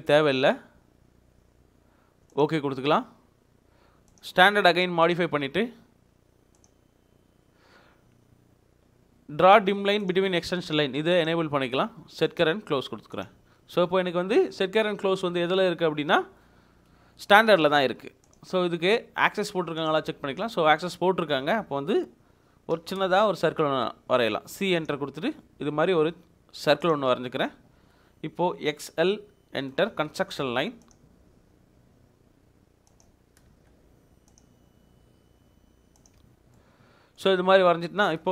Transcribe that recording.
தேவையில்லை. ஓகே கொடுத்துக்கலாம். Standard again modify பண்ணிவிட்டு draw dim line between extension line இதை எனேபிள் பண்ணிக்கலாம். செட் கரண்ட் க்ளோஸ் கொடுத்துக்கிறேன். ஸோ இப்போ எனக்கு வந்து செட் கரண்ட் க்ளோஸ் வந்து எதில் இருக்குது அப்படின்னா ஸ்டாண்டர்டில் தான் இருக்குது. ஸோ இதுக்கு ஆக்சஸ் போட்டிருக்காங்களா செக் பண்ணிக்கலாம். ஸோ ஆக்சஸ் போட்டிருக்காங்க. அப்போ வந்து ஒரு சின்னதாக ஒரு சர்க்கிள் ஒன்று வரையலாம். சி என்டர் கொடுத்துட்டு இது மாதிரி ஒரு சர்க்கிள் ஒன்று வரைஞ்சிக்கிறேன். இப்போது XL enter construction line. So இது மாதிரி வரைஞ்சிட்டுனா இப்போ